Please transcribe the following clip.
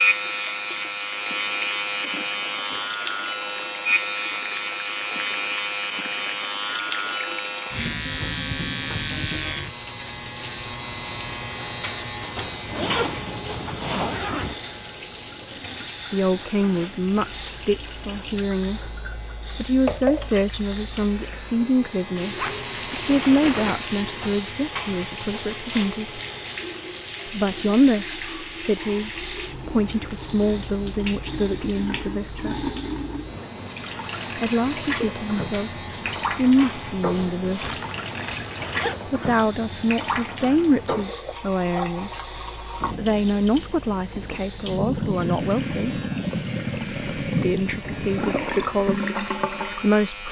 The old king was much vexed on hearing this, but he was so certain of his son's exceeding cleverness that he had no doubt matters were exactly as it was represented. "But yonder," said he, pointing to a small building which stood at the end of the vista. At last he said to himself, "There must be an end of this. But thou dost not disdain riches, O Ione. They know not what life is capable of who are not wealthy." The intricacies of the columns, the most